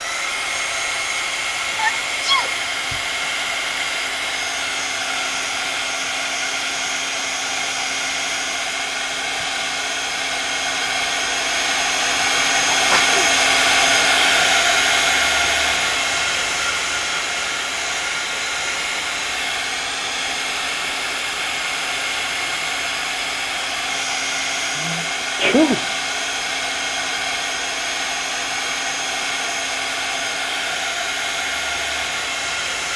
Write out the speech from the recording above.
(no speech)